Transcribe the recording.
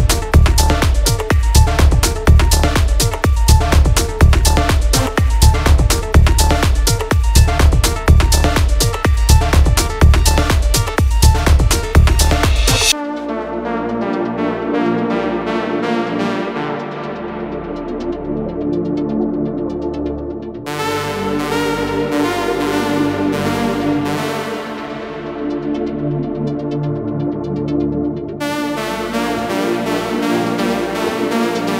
(no speech)